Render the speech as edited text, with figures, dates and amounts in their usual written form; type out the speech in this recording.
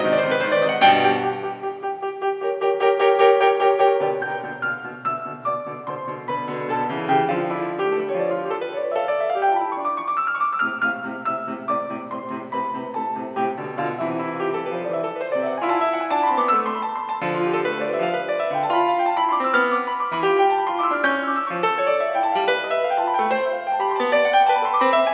(no speech)